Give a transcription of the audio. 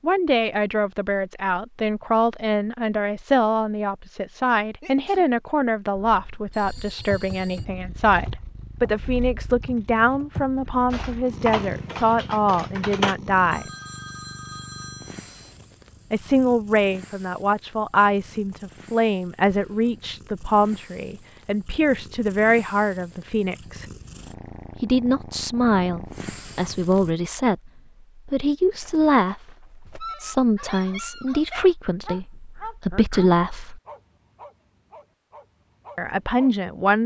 One day I drove the birds out, then crawled in under a sill on the opposite side, and hid in a corner of the loft without disturbing anything inside. But the phoenix, looking down from the palms of his desert, saw it all and did not die. A single ray from that watchful eye seemed to flame as it reached the palm tree and pierced to the very heart of the phoenix. He did not smile, as we've already said, but he used to laugh. Sometimes, indeed frequently, a bitter laugh. A pungent,